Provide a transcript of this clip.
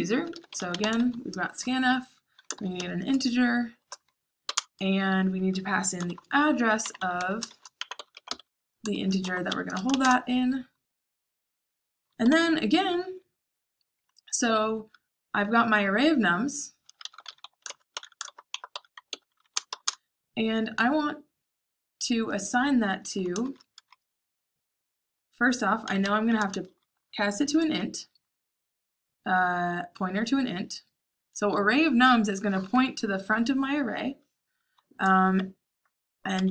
user. So again, we've got scanf, we need an integer, and we need to pass in the address of the integer that we're going to hold that in. And then again, so I've got my array of nums, and I want to assign that to, first off, I know I'm going to have to cast it to an int, pointer to an int. So array of nums is going to point to the front of my array, and